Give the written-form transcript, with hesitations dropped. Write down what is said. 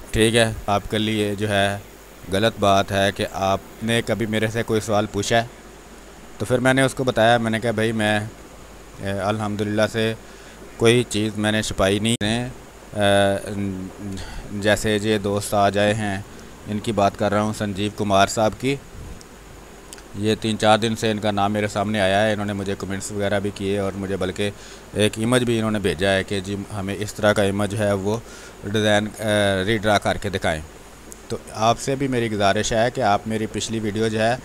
ठीक है, आपके लिए जो है गलत बात है कि आपने कभी मेरे से कोई सवाल पूछा है। तो फिर मैंने उसको बताया, मैंने कहा भाई मैं अल्हम्दुलिल्लाह से कोई चीज़ मैंने छुपाई नहीं है। जैसे ये दोस्त आ जाए हैं, इनकी बात कर रहा हूँ, संजीव कुमार साहब की। ये 3-4 दिन से इनका नाम मेरे सामने आया है। इन्होंने मुझे कमेंट्स वगैरह भी किए और मुझे बल्कि एक इमेज भी इन्होंने भेजा है कि जी हमें इस तरह का इमेज है वो डिज़ाइन रीड्रा करके दिखाएं। तो आपसे भी मेरी गुजारिश है कि आप मेरी पिछली वीडियो जो है